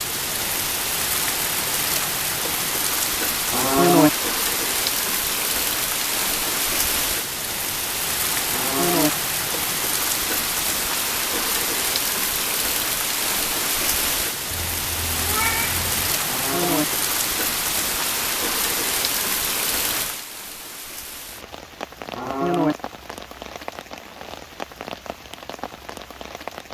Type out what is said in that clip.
(no speech)